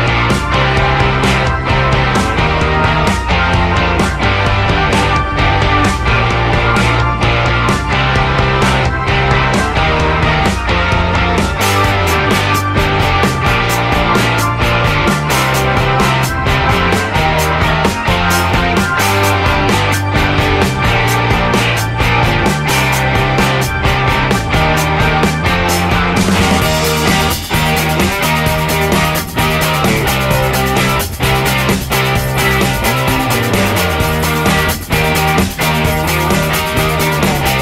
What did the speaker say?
(no speech)